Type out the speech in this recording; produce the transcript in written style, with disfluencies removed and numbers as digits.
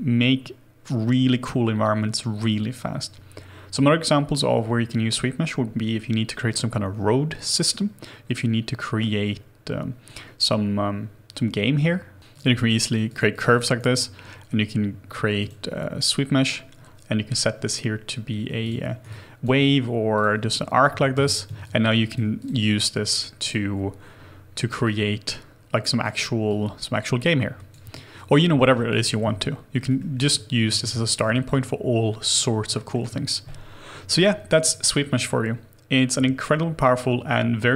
make really cool environments really fast. Some other examples of where you can use SweepMesh would be if you need to create some kind of road system, if you need to create some game here, then you can easily create curves like this, and you can create SweepMesh, and you can set this here to be a wave or just an arc like this, and now you can use this to create like some actual game here. Or, you know, whatever it is you want to. You can just use this as a starting point for all sorts of cool things. So yeah, that's SweepMesh for you. It's an incredibly powerful and very